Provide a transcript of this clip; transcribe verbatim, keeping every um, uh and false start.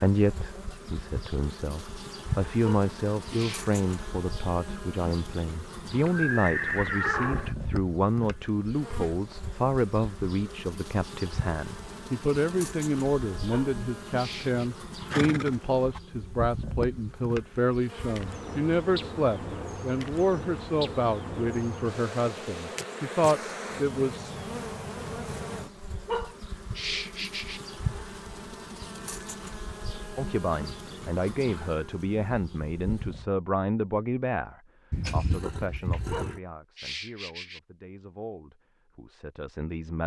And yet, he said to himself, I feel myself ill-framed for the part which I am playing. The only light was received through one or two loopholes far above the reach of the captive's hand. He put everything in order, mended his caftan, cleaned and polished his brass plate until it fairly shone. She never slept, and wore herself out waiting for her husband. He thought it was... concubine, and I gave her to be a handmaiden to Sir Brian de Bois Guilbert, after the fashion of patriarchs and heroes of the days of old, who set us in these